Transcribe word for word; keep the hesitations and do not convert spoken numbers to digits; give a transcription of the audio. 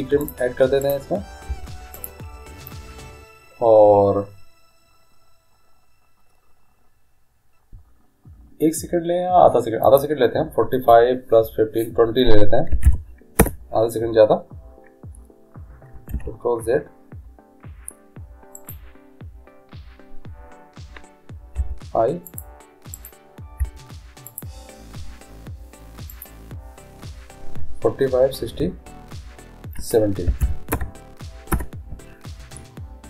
Cream add कर देते हैं इसमें और एक सेकंड लें या आधा सेकंड आधा सेकंड लेते हैं। Forty five plus fifteen twenty ले लेते हैं, आधा सेकंड ज़्यादा। Control Z I forty five sixty seventy